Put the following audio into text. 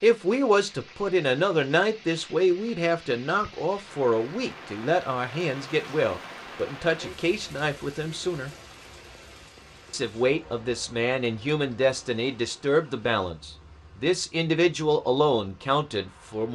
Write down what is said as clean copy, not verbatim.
If we was to put in another night this way, we'd have to knock off for a week to let our hands get well. Couldn't touch a case knife with them sooner. The massive weight of this man in human destiny disturbed the balance. This individual alone counted for